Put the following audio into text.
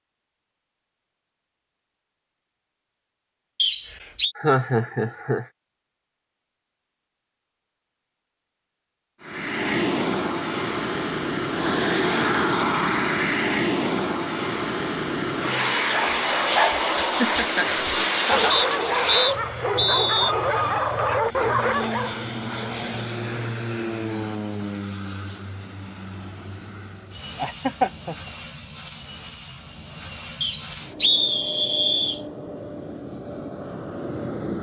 (no speech)